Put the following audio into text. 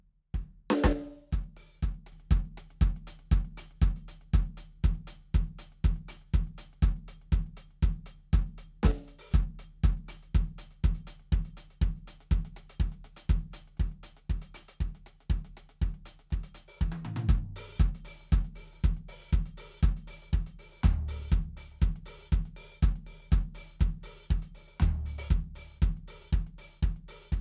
(no speech)